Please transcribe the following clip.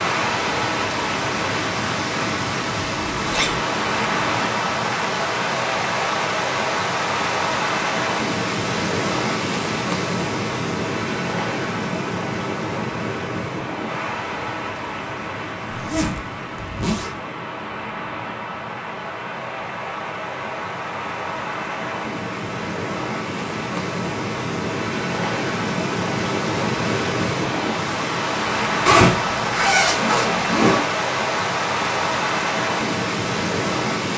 (no speech)